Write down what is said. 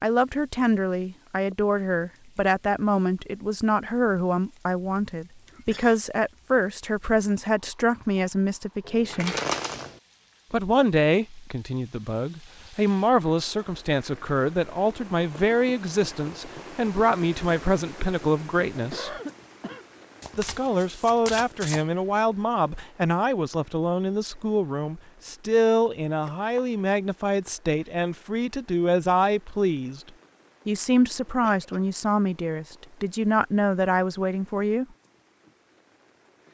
I loved her tenderly, I adored her, but at that moment it was not her whom I wanted, because at first her presence had struck me as a mystification. "But one day," continued the bug, "a marvelous circumstance occurred that altered my very existence and brought me to my present pinnacle of greatness. The scholars followed after him in a wild mob, and I was left alone in the schoolroom, still in a highly magnified state and free to do as I pleased." "You seemed surprised when you saw me, dearest. Did you not know that I was waiting for you?"